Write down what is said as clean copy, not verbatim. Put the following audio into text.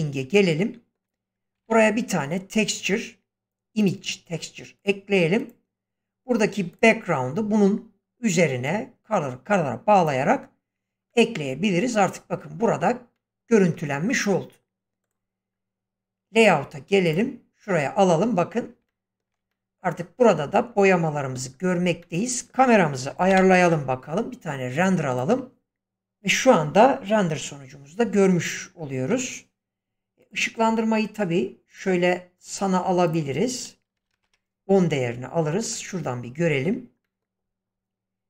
gelelim. Buraya bir tane image texture ekleyelim. Buradaki background'ı bunun üzerine color'a bağlayarak ekleyebiliriz. Artık bakın burada görüntülenmiş oldu. Layout'a gelelim. Şuraya alalım. Bakın. Artık burada da boyamalarımızı görmekteyiz. Kameramızı ayarlayalım bakalım. Bir tane render alalım. Ve şu anda render sonucumuzu da görmüş oluyoruz. Işıklandırmayı tabii şöyle sana alabiliriz. 10 değerini alırız. Şuradan bir görelim.